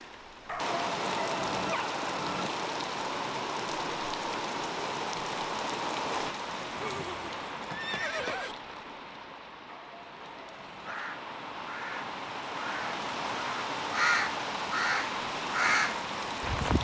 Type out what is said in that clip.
(no speech)